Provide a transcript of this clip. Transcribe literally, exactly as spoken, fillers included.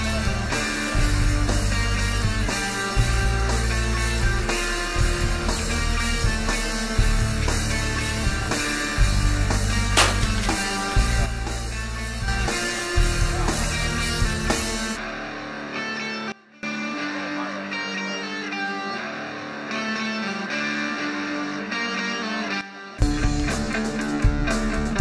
(no speech)